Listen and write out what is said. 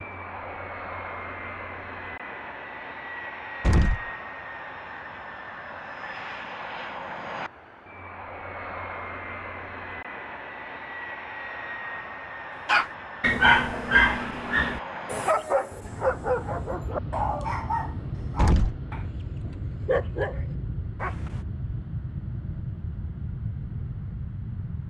(no speech)